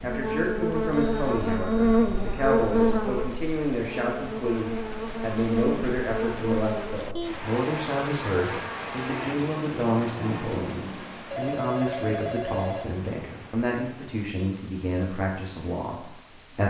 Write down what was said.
After jerking from his pony, however, the cowboys, though continuing their shouts of glee, had made no further effort to molest Phil. No other sound was heard than the jingle of the dollars and coins, and the ominous rig of the tall, thin banker. From that institution he began a practice of law.